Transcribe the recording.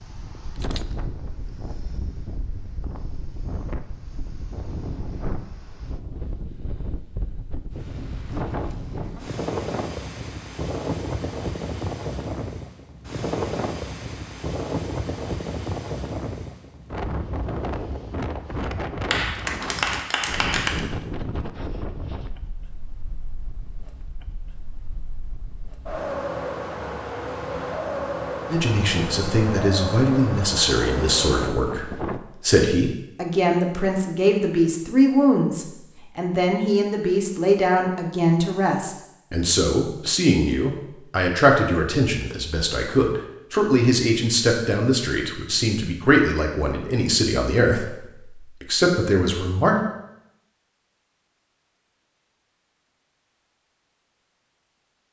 Imagination is a thing that is vitally necessary in this sort of work, said he. Again the prince gave the beast 3 wounds, and then he and the beast lay down again to rest. And so, seeing you, I attracted your attention as best I could. Shortly his agent stepped down the street, which seemed to be greatly like one in any city on the earth, except that there was remarkable